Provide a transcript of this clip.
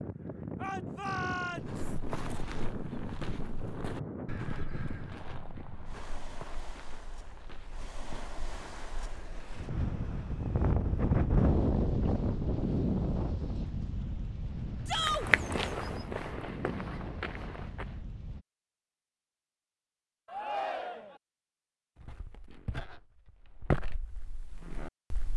Advance!